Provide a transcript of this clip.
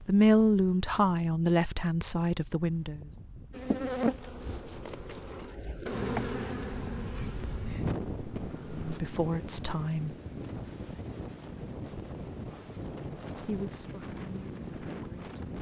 The mill loomed high on the left-hand side of the windows. Before its time. He was struck anew with a great